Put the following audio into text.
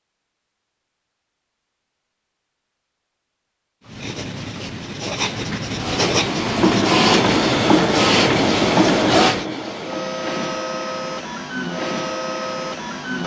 (no speech)